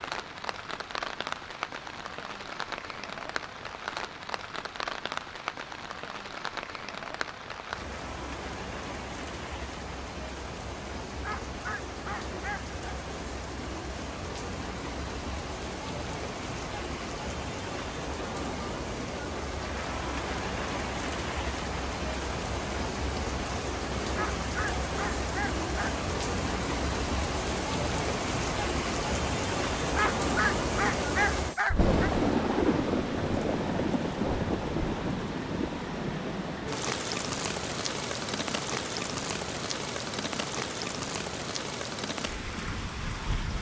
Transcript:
(no speech)